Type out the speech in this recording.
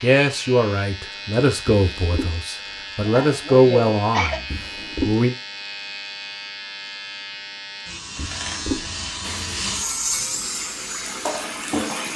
Yes, you are right. Let us go, Porthos. But let us go well armed. We...